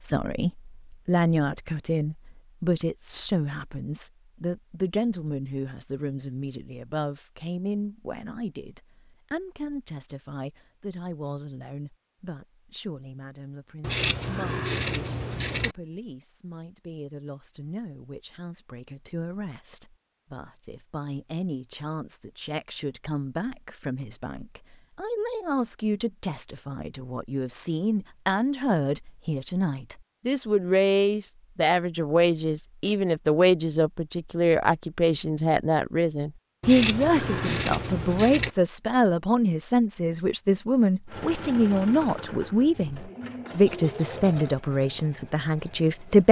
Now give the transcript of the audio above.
Sorry, Lanyard cut in, but it so happens that the gentleman who has the rooms immediately above came in when I did, and can testify that I was alone. But surely, Madame la Princess, the police might be at a loss to know which housebreaker to arrest. But if by any chance the cheque should come back from his bank, I may ask you to testify to what you have seen and heard here tonight. This would raise the average of wages, even if the wages of particular occupations had not risen. He exerted himself to break the spell upon his senses which this woman, wittingly or not, was weaving. Victor suspended operations with the handkerchief to